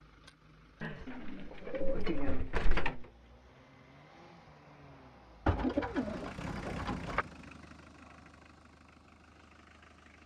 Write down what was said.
(no speech)